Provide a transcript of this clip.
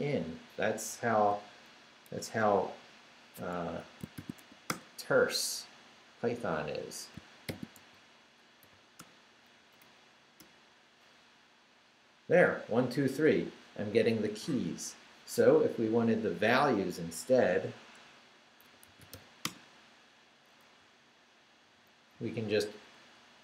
in. That's how terse Python is. There, 1, 2, 3. I'm getting the keys. So if we wanted the values instead, we can just